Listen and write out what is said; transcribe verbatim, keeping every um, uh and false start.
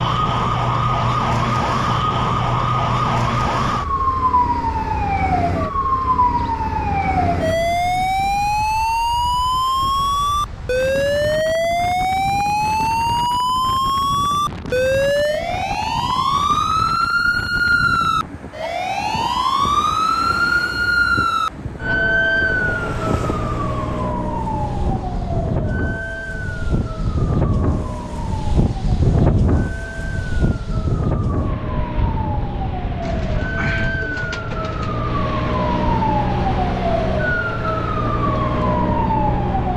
(no speech)